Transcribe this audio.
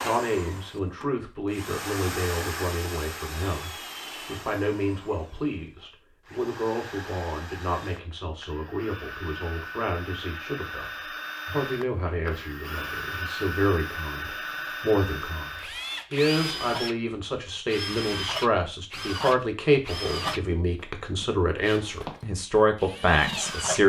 John Ames, who in truth believed that Lily Dale was running away from him, was by no means well pleased, and when the girls were gone, did not make himself so agreeable to his old friend as he should have done. Hardly know how to answer your mother. He's so very kind, more than kind. He is, I believe, in such a state of mental distress as to be hardly capable of giving me a considerate answer. Historical facts, a series